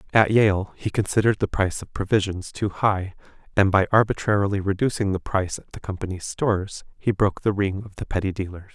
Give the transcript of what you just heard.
At Yale, he considered the price of provisions too high, and by arbitrarily reducing the price at the company's stores, he broke the ring of the petty dealers.